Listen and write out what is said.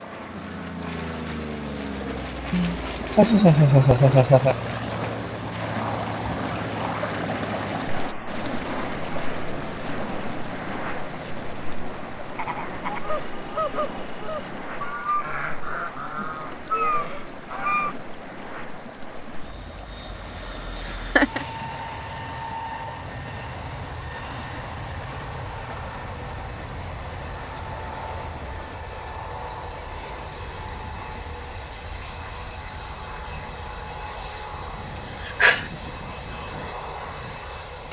(no speech)